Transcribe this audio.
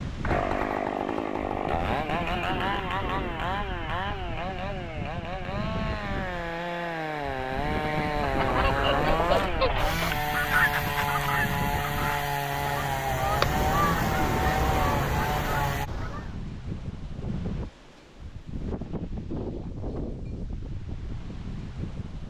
(no speech)